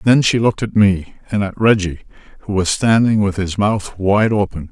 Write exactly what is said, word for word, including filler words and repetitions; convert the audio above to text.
Then she looked at me and at Reggie, who was standing with his mouth wide open.